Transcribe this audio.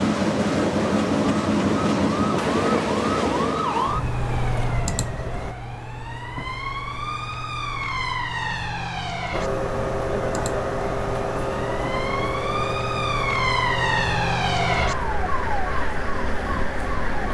(no speech)